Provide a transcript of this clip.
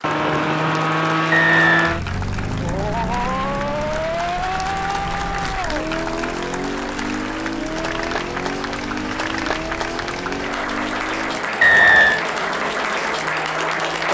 (no speech)